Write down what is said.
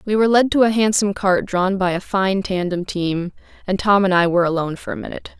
We were led to a handsome cart drawn by a fine tandem team, and Tom and I were alone for a minute.